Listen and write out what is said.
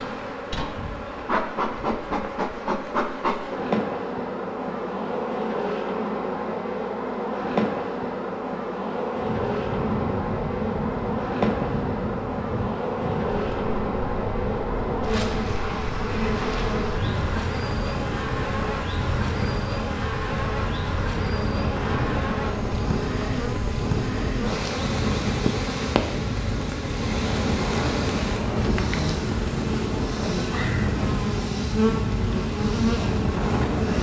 (no speech)